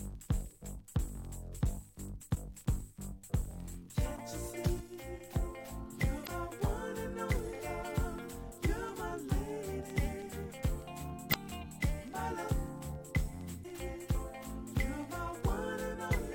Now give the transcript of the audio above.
(no speech)